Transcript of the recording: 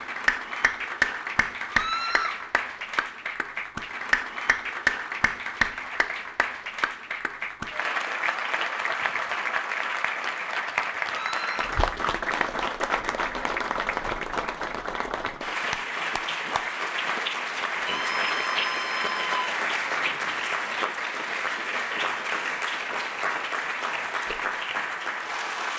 (no speech)